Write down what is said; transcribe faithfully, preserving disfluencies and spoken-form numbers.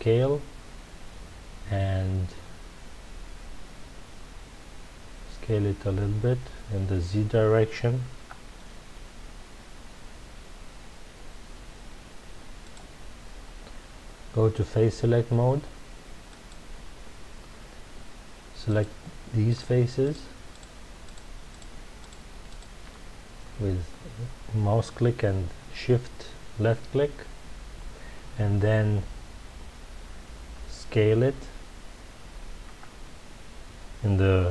scale and scale it a little bit in the Z direction. Go to face select mode, select these faces with mouse click and shift left click, and then scale it in the